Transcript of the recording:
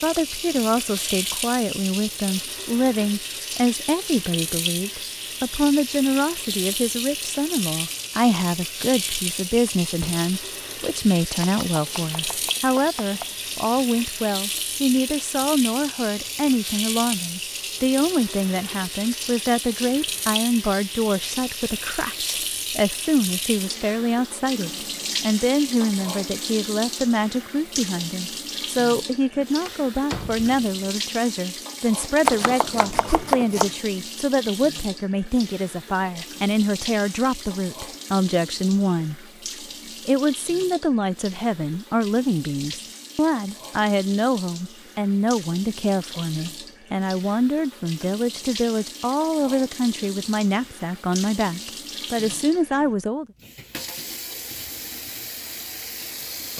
Father Peter also stayed quietly with them, living, as everybody believed, upon the generosity of his rich son-in-law. I have a good piece of business in hand, which may turn out well for us. However, all went well. He neither saw nor heard anything alarming. The only thing that happened was that the great iron-barred door shut with a crash as soon as he was fairly outside it, and then he remembered that he had left the magic root behind him, so he could not go back for another load of treasure. Then spread the red cloth quickly under the tree, so that the woodpecker may think it is a fire, and in her terror drop the root. Objection 1. It would seem that the lights of heaven are living beings. Glad I had no home and no one to care for me, and I wandered from village to village all over the country with my knapsack on my back. But as soon as I was older...